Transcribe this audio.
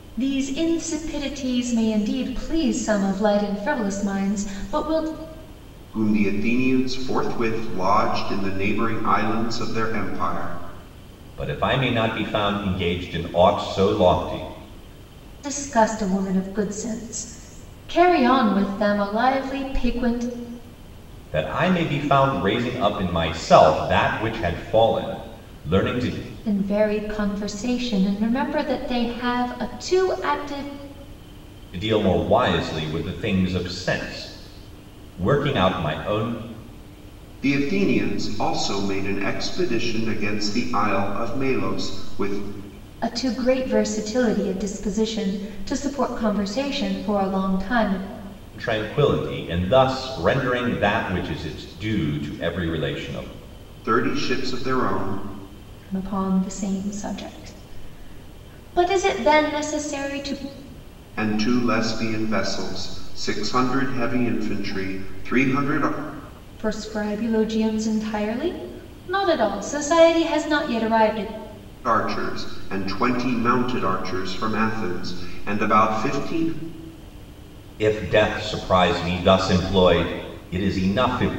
These insipidities may indeed please some of light and frivolous minds, but will... Whom the Athenians forthwith lodged in the neighboring islands of their empire. But if I may not be found engaged in aught so lofty... Disgust a woman of good sense. Carry on with them a lively, piquant... That I may be found raising up in myself that which had fallen, learning to... In varied conversation, and remember that they have a too active... To deal more wisely with the things of sense, working out my own... The Athenians also made an expedition against the Isle of Melos with... A too great versatility of disposition to support conversation for a long time. Tranquility, and thus rendering that which is its due to every relation of 30 ships of their own, and upon the same subject. But is it then necessary to... And 2 Lesbian vessels, 600 heavy infantry, 300... Proscribe eulogiums entirely? Not at all. Society has not yet arrived at... Archers, and 20 mounted archers from Athens, and about 15... If death surprise me thus employed, it is enough if